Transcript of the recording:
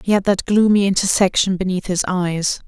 He had that gloomy intersection beneath his eyes.